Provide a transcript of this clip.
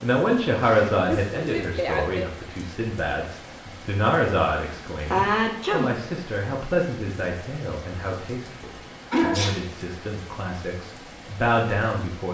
Now when Scheherazade had ended her story of the two Sindbads, Dunarzade exclaimed, "Oh, my sister, how pleasant is thy tale, and how tasteful! The limited system of classics, bowed down before